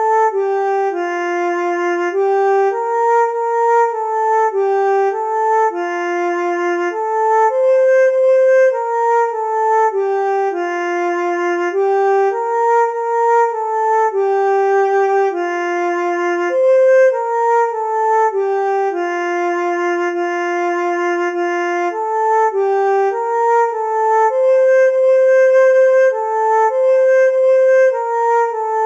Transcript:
(no speech)